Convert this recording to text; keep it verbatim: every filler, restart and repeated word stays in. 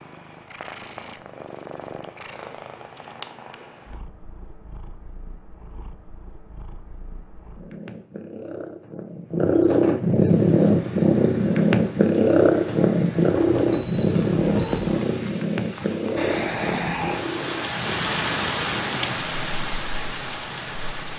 (no speech)